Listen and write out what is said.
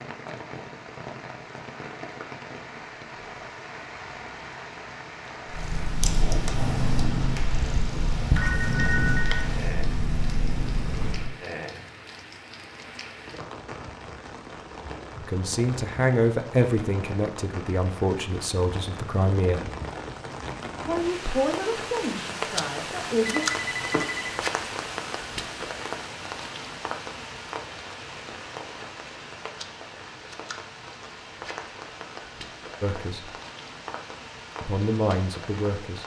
Seemed to hang over everything connected with the unfortunate soldiers of the Crimea. Why, you poor little thing, she cried. That is it. Workers. Upon the minds of the workers.